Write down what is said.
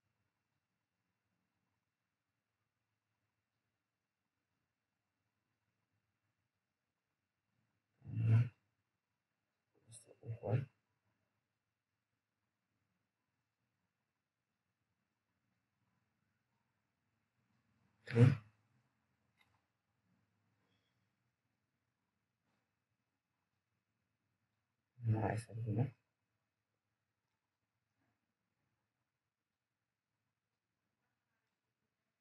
Okay. Nice.